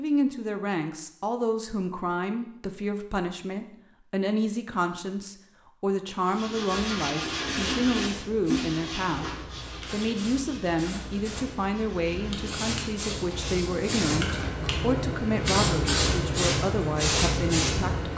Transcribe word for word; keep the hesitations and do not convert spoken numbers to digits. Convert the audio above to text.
receiving into their ranks all those whom crime, the fear of punishment, an uneasy conscience, or the charm of a roaming life continually threw in their path. They made use of them either to find their way into countries of which they were ignorant, or to commit robberies which would otherwise have been impracticable.